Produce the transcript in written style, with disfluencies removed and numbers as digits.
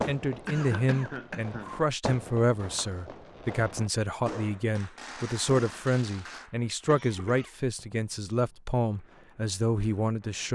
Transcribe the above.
entered into him and crushed him forever, sir, the captain said hotly again, with a sort of frenzy, and he struck his right fist against his left palm as though he wanted to show